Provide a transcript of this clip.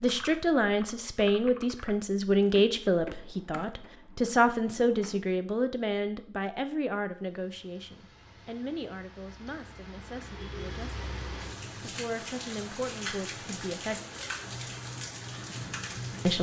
The strict alliance of Spain with these princes would engage Philip, he thought, to soften so disagreeable a demand by every art of negotiation, and many articles must of necessity be adjusted before such an important work could be effected.